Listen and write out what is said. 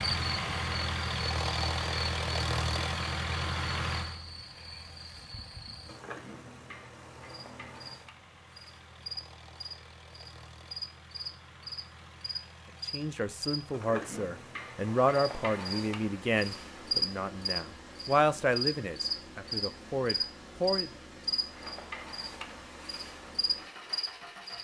Changed our sinful hearts, sir, and wrought our pardon. We may meet again, but not now. Whilst I live in it, after the horrid